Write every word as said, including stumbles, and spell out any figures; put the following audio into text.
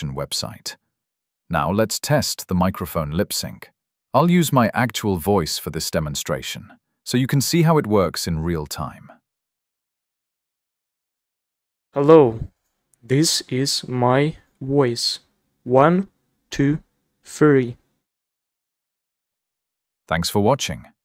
website. Now let's test the microphone lip sync. I'll use my actual voice for this demonstration, so you can see how it works in real time. Hello, this is my voice. One, two, three. Thanks for watching.